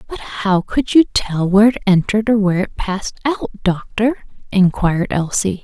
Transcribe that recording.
"But how could you tell where it entered or where it passed out, Doctor?" inquired Elsie.